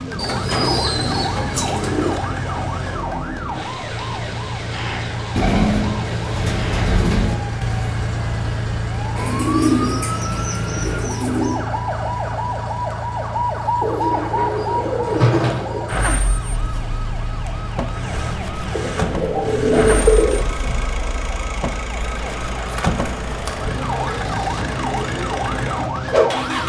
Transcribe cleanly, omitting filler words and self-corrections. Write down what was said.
(no speech)